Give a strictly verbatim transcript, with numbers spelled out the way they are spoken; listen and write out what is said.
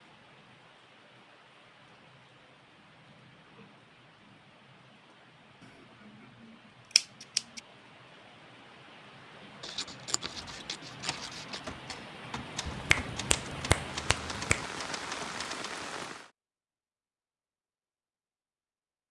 (no speech)